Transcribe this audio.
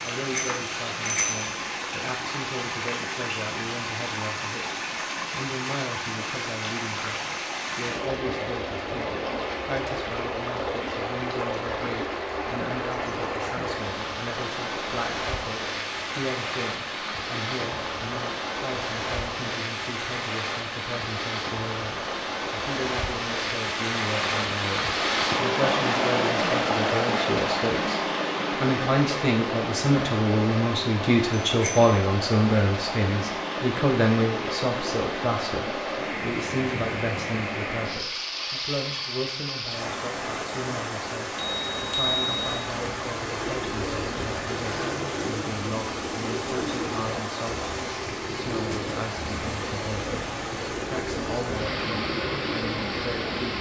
I really enjoyed this class on this one. It seems like we could get the treasure. We went ahead of us a bit under a mile after we cut down the leading trip. We had obvious ability to keep up. Practice with our automatic hits of wings on the red gate and undoubtedly with the transmitter, never shot black cockroach, few other thing. And here, Mike, Price and fellow Caucasian Chief Hedgewister prepared themselves to load up. A few days before the next stage, we knew what we wanted. The impression was very responsible to all sorts of states. I'm inclined to think that the summit trouble was mostly due to the chill falling on some bird skins. We covered them with soft silk plaster. It seems about the best thing for the purpose. At lunch, Wilson and Barry stopped at 200 or so to try and find out if there was a place in sight where we could get to the big rock. It was absolutely hard and soft. The snow was icy and comparative. Tracks of all the rocks were very deep